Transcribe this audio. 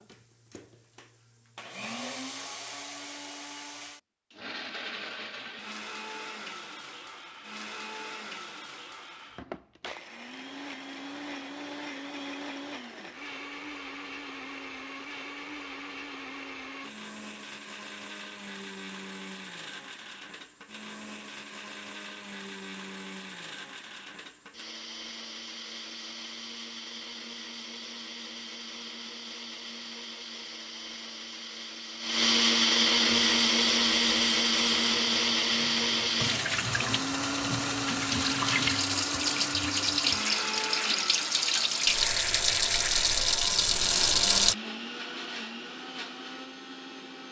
(no speech)